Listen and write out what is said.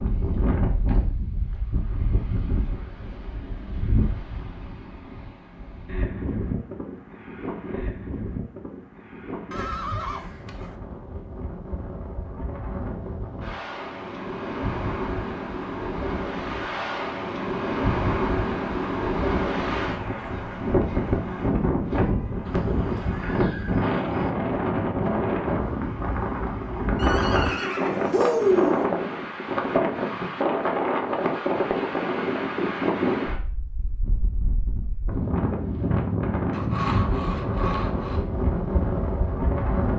(no speech)